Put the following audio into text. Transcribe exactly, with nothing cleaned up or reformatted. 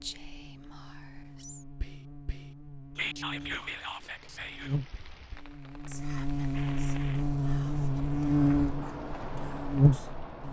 J Mars. B B B time you will affect you. Sadness.